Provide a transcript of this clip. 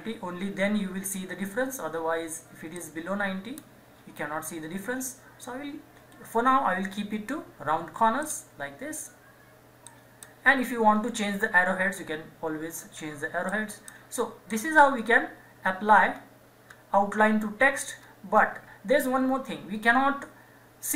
only then you will see the difference. Otherwise, if it is below 90, you cannot see the difference. So for now I will keep it to round corners like this. And if you want to change the arrowheads, you can always change the arrowheads. So this is how we can apply outline to text. But there's one more thing, we cannot